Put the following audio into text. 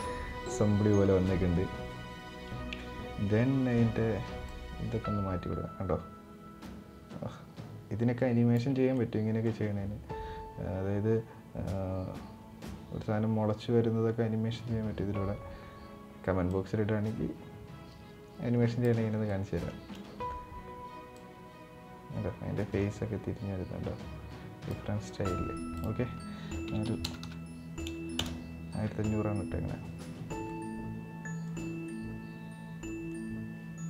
Assembly പോലെ വന്നിട്ടുണ്ട്. Then അതിൻ്റെ ഇതൊക്കെ ഒന്ന് മാറ്റി കൊടുക്കാം. കണ്ടോ, ഇതിനൊക്കെ അനിമേഷൻ ചെയ്യാൻ പറ്റും ഇങ്ങനെയൊക്കെ ചെയ്യണതിന്. അതായത് ഒരു സാധനം മുളച്ച് വരുന്നതൊക്കെ അനിമേഷൻ ചെയ്യാൻ പറ്റും ഇതിലൂടെ. കമൻറ്റ് ബോക്സിലിട്ടാണെങ്കിൽ അനിമേഷൻ ചെയ്യണമെങ്കിൽ ഇങ്ങനെ കാണിച്ചു തരാം. കേട്ടോ, അതിൻ്റെ ഫേസൊക്കെ തിരിഞ്ഞ് വരുന്നുണ്ടോ, ഡിഫറെൻറ്റ് സ്റ്റൈലിൽ. ഓക്കെ, ഒരു 1500 ഇട്ടേങ്ങനെ.